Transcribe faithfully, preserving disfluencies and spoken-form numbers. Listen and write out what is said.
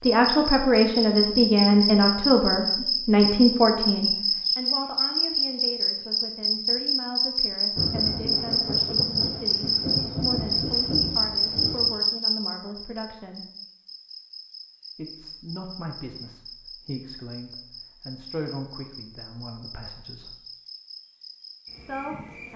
The actual preparation of this began in October nineteen fourteen, and while the army of the invaders was within thirty miles of Paris and the big guns were shaking the city, more than twenty artists were working on the marvelous production. "It's not my business," he exclaimed, and strode on quickly down one of the passages. So,